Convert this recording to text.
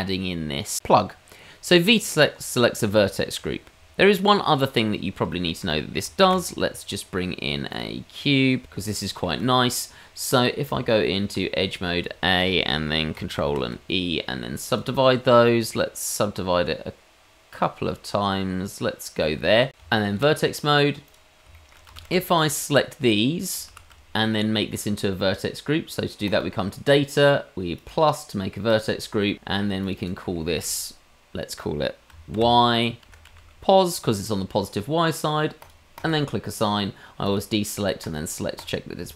adding in this plug. So V selects a vertex group. There is one other thing that you probably need to know that this does. Let's just bring in a cube, because this is quite nice. So if I go into edge mode A and then Control and E and then subdivide those, let's subdivide it a couple of times. Let's go there. And then vertex mode. If I select these and then make this into a vertex group, so to do that we come to data, we plus to make a vertex group, and then we can call this, let's call it Y pos, because it's on the positive Y side, and then click assign. I always deselect and then select to check that it's